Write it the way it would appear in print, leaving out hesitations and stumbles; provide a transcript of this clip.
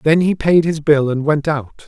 Then he paid his bill and went out.